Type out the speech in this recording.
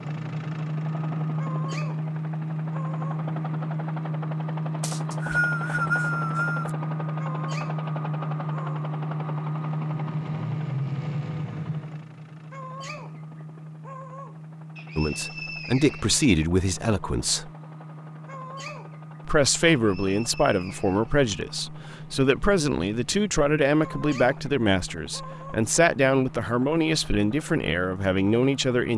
And Dick proceeded with his eloquence. Pressed favorably in spite of a former prejudice, so that presently the two trotted amicably back to their masters, and sat down with the harmonious but indifferent air of having known each other